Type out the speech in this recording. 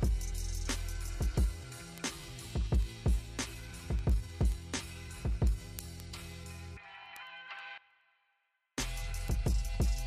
(no speech)